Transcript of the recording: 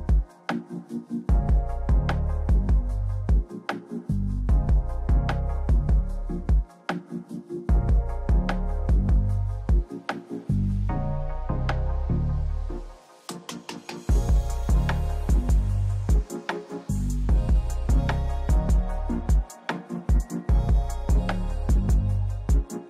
(no speech)